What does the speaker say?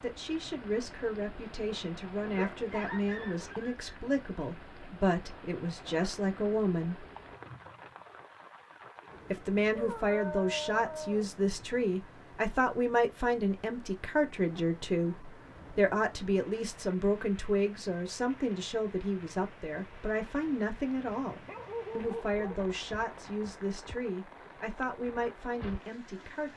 That she should risk her reputation to run after that man was inexplicable, but it was just like a woman. If the man who fired those shots used this tree, I thought we might find an empty cartridge or two. There ought to be at least some broken twigs or something to show that he was up there, but I find nothing at all. The man who fired those shots used this tree. I thought we might find an empty cartridge.